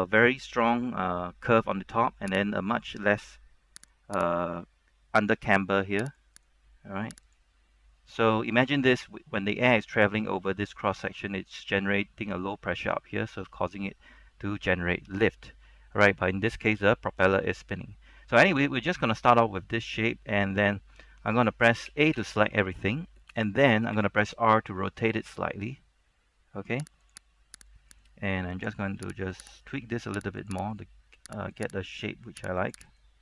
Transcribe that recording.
a very strong curve on the top, and then a much less under camber here. All right. So imagine this, when the air is traveling over this cross section, it's generating a low pressure up here, so causing it to generate lift. All right, but in this case, the propeller is spinning. So anyway, we're just going to start off with this shape, and then I'm going to press A to select everything, and then I'm going to press R to rotate it slightly. Okay. And I'm just going to tweak this a little bit more to get the shape which I like.